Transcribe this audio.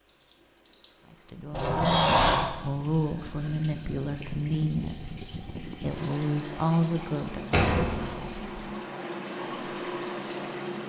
Oh, for manipular convenience, it will lose all the good.